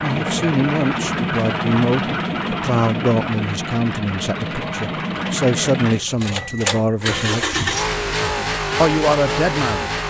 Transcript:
I have seen him once, replied Greenwold, a cloud darkening his countenance at the picture so suddenly summoned to the bar of recollection. "You are a dead man!"